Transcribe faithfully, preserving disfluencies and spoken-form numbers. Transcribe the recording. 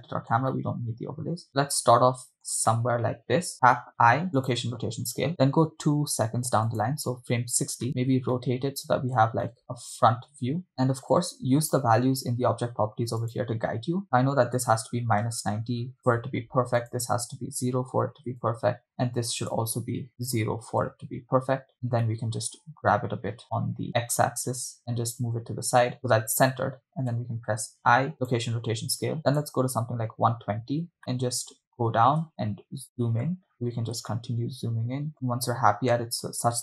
our camera, we don't need the overlays. Let's start off somewhere like this. Tap I, location rotation scale, then go two seconds down the line, so frame sixty, maybe rotate it so that we have like a front view. And of course, use the values in the object properties over here to guide you. I know that this has to be minus ninety for it to be perfect. This has to be zero for it to be perfect. And this should also be zero for it to be perfect. And then we can just grab it a bit on the x-axis and just move it to the side so that's centered. And then we can press I, location rotation scale. Then let's go to something like one twenty and just go down and zoom in. We can just continue zooming in. Once you're happy at it so such